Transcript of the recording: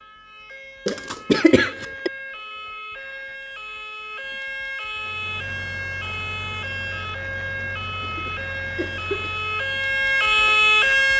(no speech)